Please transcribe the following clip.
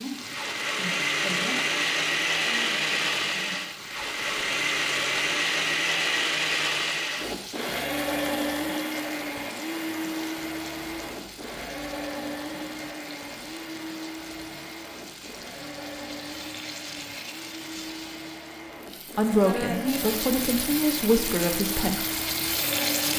Unbroken, but for the continuous whisper of his pen.